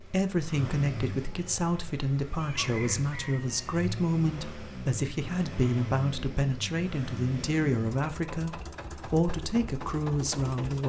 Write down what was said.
Everything connected with Kit's outfit and departure was matter of this great moment, as if he had been about to penetrate into the interior of Africa or to take a cruise round the world.